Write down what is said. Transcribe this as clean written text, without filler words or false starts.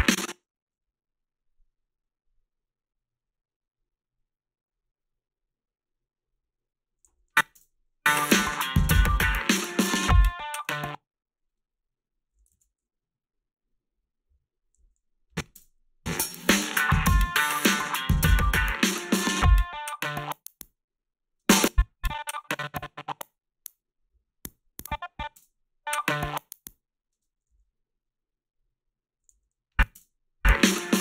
(no speech)